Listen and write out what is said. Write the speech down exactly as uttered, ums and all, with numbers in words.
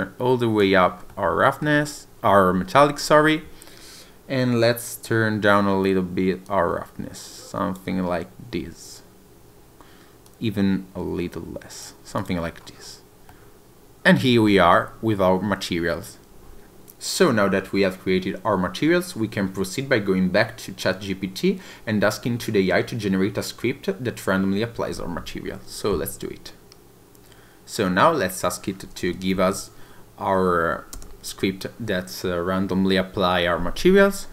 all the way up our roughness, our metallic, sorry, and let's turn down a little bit our roughness, something like this, even a little less, something like this. And here we are with our materials. So now that we have created our materials, we can proceed by going back to ChatGPT and asking to the A I to generate a script that randomly applies our material. So let's do it. So now let's ask it to give us our script that uh, randomly apply our materials.